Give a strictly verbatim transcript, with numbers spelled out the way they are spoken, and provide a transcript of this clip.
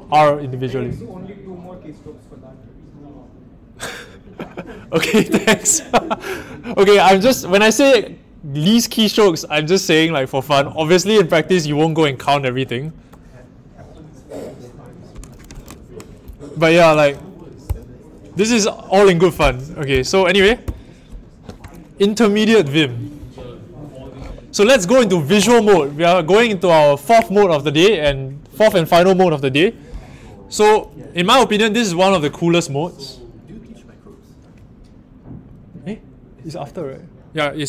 are individually. So only two more keystrokes for that. Okay, thanks. Okay, I'm just, when I say least keystrokes, I'm just saying like for fun. Obviously in practice you won't go and count everything. But yeah, like, this is all in good fun. Okay, so anyway, intermediate Vim. So let's go into visual mode. We are going into our fourth mode of the day and fourth and final mode of the day. So in my opinion, this is one of the coolest modes. Eh? It's after, right? Yeah, it's